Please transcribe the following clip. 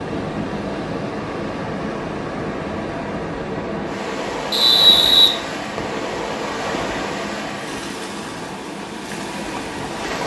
(no speech)